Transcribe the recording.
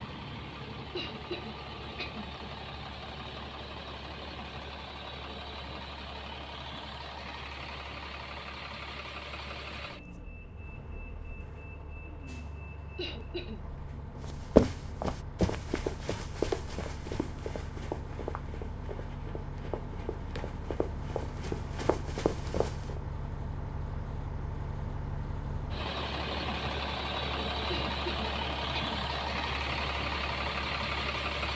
(no speech)